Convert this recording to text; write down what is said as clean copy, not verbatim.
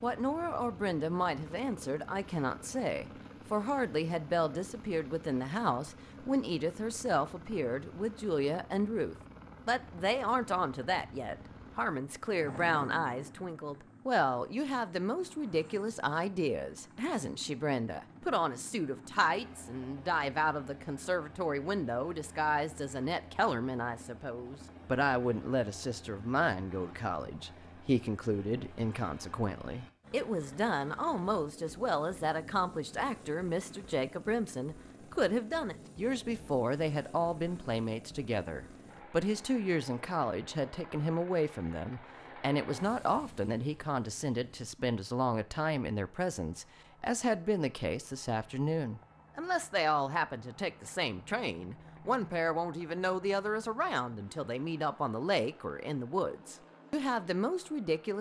What Nora or Brenda might have answered, I cannot say, for hardly had Belle disappeared within the house when Edith herself appeared with Julia and Ruth. But they aren't on to that yet. Harmon's clear brown eyes twinkled. Well, you have the most ridiculous ideas, hasn't she, Brenda? Put on a suit of tights and dive out of the conservatory window disguised as Annette Kellerman, I suppose. But I wouldn't let a sister of mine go to college, he concluded inconsequently. It was done almost as well as that accomplished actor, Mr. Jacob Remsen, could have done it. Years before, they had all been playmates together, but his 2 years in college had taken him away from them, and it was not often that he condescended to spend as long a time in their presence as had been the case this afternoon. Unless they all happen to take the same train, one pair won't even know the other is around until they meet up on the lake or in the woods. You have the most ridiculous